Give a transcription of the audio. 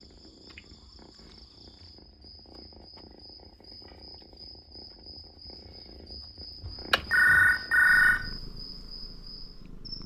(no speech)